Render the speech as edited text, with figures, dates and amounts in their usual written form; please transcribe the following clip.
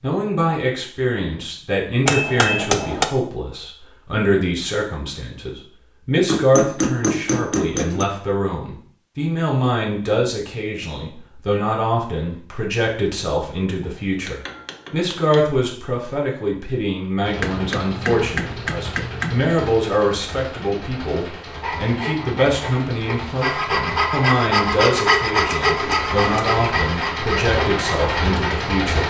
Knowing by experience that interference would be hopeless under these circumstances, Miss Garth turned sharply and left the room. Female mind does occasionally, though not often, project itself into the future. Miss Garth was prophetically pitying Magdalen's unfortunate husband. The Marrables are respectable people and keep the best company in Cloakroom. Mind does occasionally, though not often, project itself into the future.